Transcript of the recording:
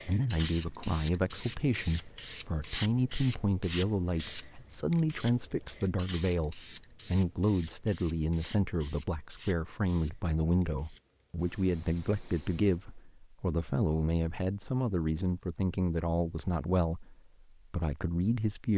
And then I gave a cry of exultation, for a tiny pinpoint of yellow light had suddenly transfixed the dark veil, and glowed steadily in the center of the black square framed by the window, which we had neglected to give, for the fellow may have had some other reason for thinking that all was not well, but I could read his fear